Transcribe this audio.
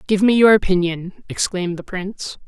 "Give me your opinion," exclaimed the prince.